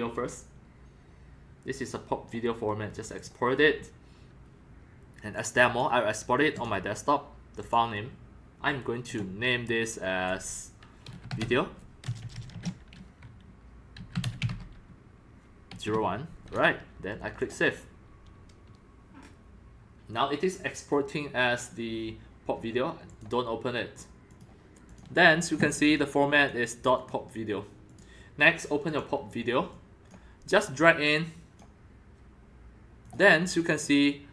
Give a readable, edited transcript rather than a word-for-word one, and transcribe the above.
first. This is a pop video format. Just export it, and as demo, I export it on my desktop. The file name, I'm going to name this as video 01. Right, then I click save. Now it is exporting as the pop video. Don't open it. Then you can see the format is .pop video. Next, open your pop video. Just drag in. Then you can see